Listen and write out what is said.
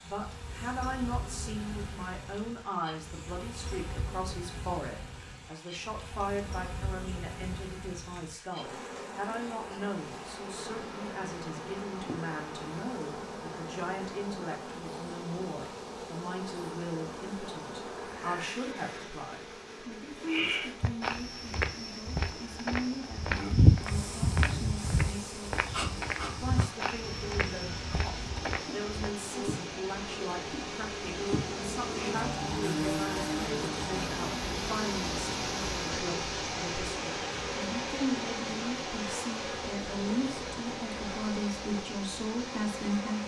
But had I not seen with my own eyes the bloody streak across his forehead as the shot fired by Carolina entered his high skull, had I not known, so certain as it is given to man to know, that the giant intellect was no more, the mighty will impotent, I should have replied. Twice the Philippine coughed. There was an incessant latch-like cracking, and some shouting to the air I was able to make out, finally your soul has been